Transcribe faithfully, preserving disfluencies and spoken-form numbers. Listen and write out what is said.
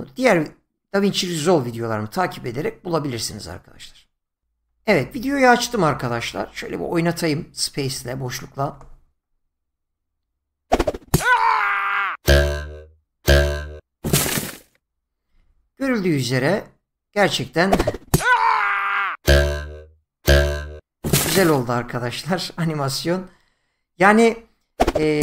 diğer DaVinci Resolve videolarımı takip ederek bulabilirsiniz arkadaşlar. Evet, videoyu açtım arkadaşlar. Şöyle bir oynatayım Space ile, boşlukla. Görüldüğü üzere gerçekten güzel oldu arkadaşlar animasyon. Yani e,